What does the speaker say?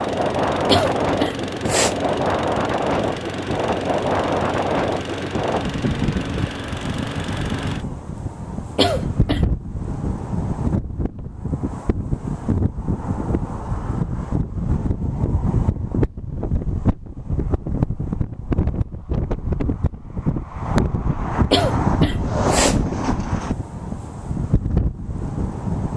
(no speech)